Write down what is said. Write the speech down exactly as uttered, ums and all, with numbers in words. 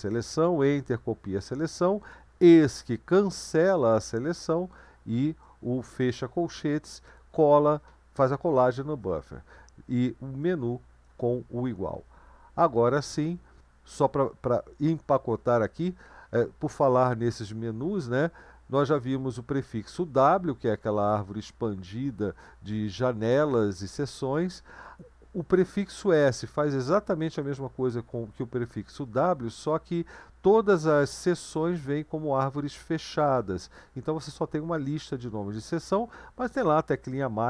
seleção, enter, copia a seleção, ESC cancela a seleção e o fecha colchetes, cola, faz a colagem no buffer. E o menu com o igual. Agora sim, só para empacotar aqui, é, por falar nesses menus, né, nós já vimos o prefixo W, que é aquela árvore expandida de janelas e seções. O prefixo S faz exatamente a mesma coisa com que o prefixo W, só que todas as seções vêm como árvores fechadas. Então você só tem uma lista de nomes de seção, mas tem lá a teclinha mais.